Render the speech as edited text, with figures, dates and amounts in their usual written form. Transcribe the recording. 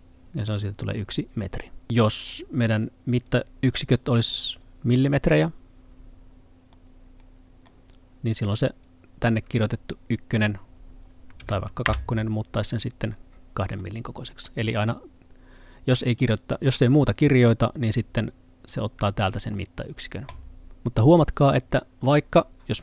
ja silloin siitä tulee 1 metri. Jos meidän mittayksiköt olisi millimetrejä, niin silloin se tänne kirjoitettu 1 tai vaikka 2 muuttaisi sen sitten 2 millin kokoiseksi. Eli aina, jos ei muuta kirjoita, niin sitten se ottaa täältä sen mittayksikön. Mutta huomatkaa, että vaikka jos